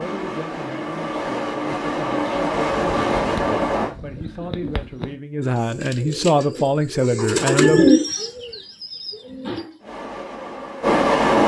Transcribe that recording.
But he saw the inventor waving his hand, and he saw the falling cylinder, and he looked.